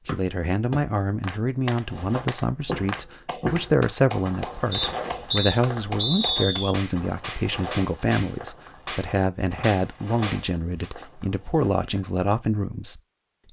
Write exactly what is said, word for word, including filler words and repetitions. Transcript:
She laid her hand on my arm and hurried me on to one of the somber streets, of which there are several in that part, where the houses were once bare dwellings in the occupation of single families, but have and had long degenerated into poor lodgings let off in rooms.